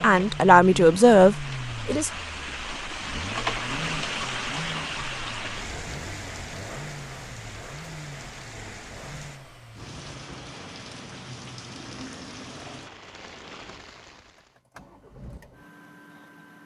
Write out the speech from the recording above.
And, allow me to observe, it is...